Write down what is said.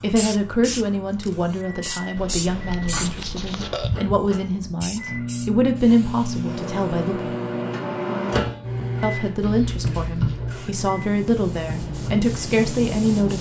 If it had occurred to anyone to wonder at the time what the young man was interested in, and what was in his mind, it would have been impossible to tell by looking. Ralph had little interest for him. He saw very little there, and took scarcely any note of